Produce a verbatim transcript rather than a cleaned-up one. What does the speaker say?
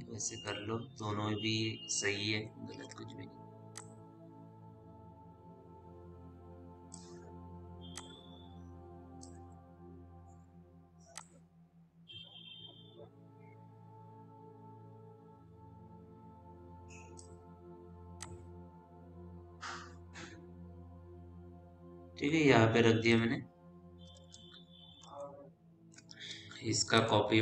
वैसे कर लो, दोनों भी सही है, गलत कुछ भी नहीं। ठीक है, यहाँ पे रख दिया मैंने, इसका कॉपी